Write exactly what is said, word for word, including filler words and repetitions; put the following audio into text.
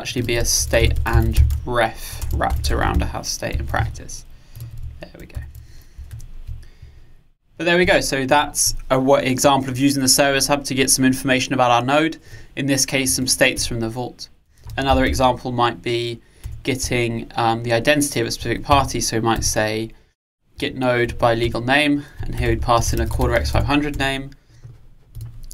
actually be a state and ref wrapped around a house state in practice. There we go. But there we go. So that's a what example of using the Service Hub to get some information about our node. In this case, some states from the vault. Another example might be getting um, the identity of a specific party. So we might say get node by legal name, and here we'd pass in a Corda X five hundred name.